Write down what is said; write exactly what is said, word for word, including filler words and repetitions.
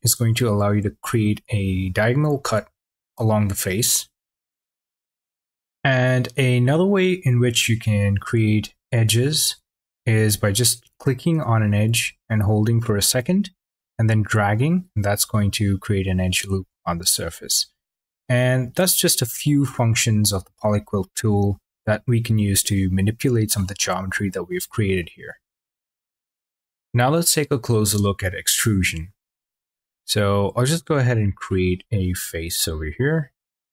is going to allow you to create a diagonal cut along the face. And another way in which you can create edges is by just clicking on an edge and holding for a second and then dragging, and that's going to create an edge loop on the surface. And that's just a few functions of the Polyquilt tool that we can use to manipulate some of the geometry that we've created here. Now let's take a closer look at extrusion. So I'll just go ahead and create a face over here.